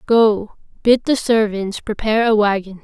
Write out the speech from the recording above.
Go, bid the servants prepare a wagon.